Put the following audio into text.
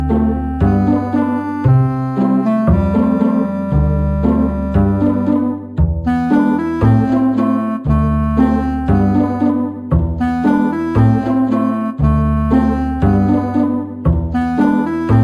(no speech)